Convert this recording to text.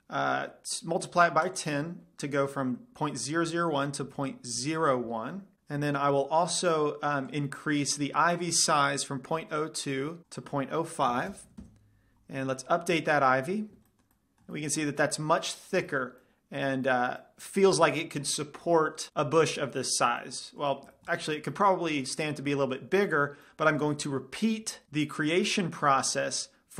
multiply it by 10 to go from 0.001 to 0.01. And then I will also increase the IV size from 0.02 to 0.05. And let's update that IV. We can see that that's much thicker and feels like it could support a bush of this size. Well, actually it could probably stand to be a little bit bigger, but I'm going to repeat the creation process